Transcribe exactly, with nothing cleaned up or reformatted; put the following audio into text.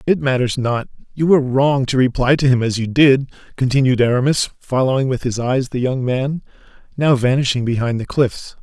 "It matters not. You were wrong to reply to him as you did," continued Aramis, following with his eyes the young man, now vanishing behind the cliffs.